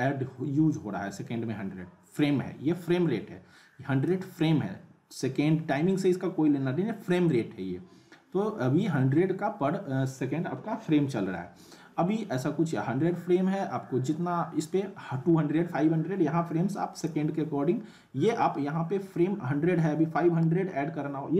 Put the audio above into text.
Add use हो रहा है सेकेंड में 100 फ्रेम है, ये फ्रेम रेट है, 100 फ्रेम है, सेकेंड टाइमिंग से इसका कोई लेना नहीं है, फ्रेम रेट है ये। तो अभी 100 का पर सेकेंड आपका फ्रेम चल रहा है। अभी ऐसा कुछ 100 फ्रेम है, आपको जितना इस पे 200 500 यहाँ फ्रेम्स आप सेकेंड के अकॉर्डिंग, ये आप यहाँ पे फ्रेम 100 है, अभी 500 ऐड करना हो, ये